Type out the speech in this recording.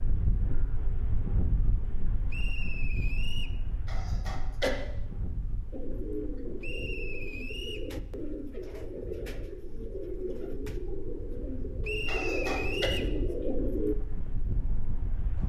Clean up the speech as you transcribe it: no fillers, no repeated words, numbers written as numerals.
(no speech)